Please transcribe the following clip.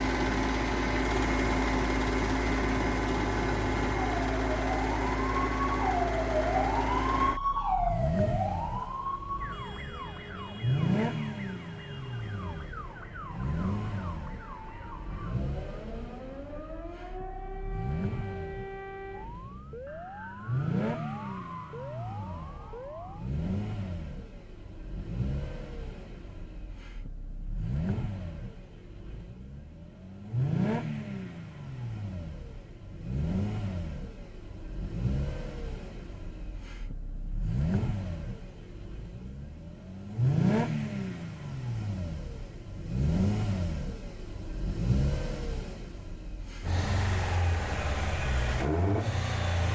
(no speech)